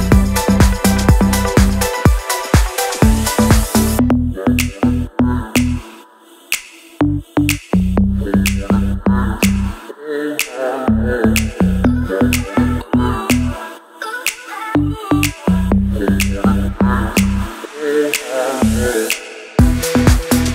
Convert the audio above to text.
(no speech)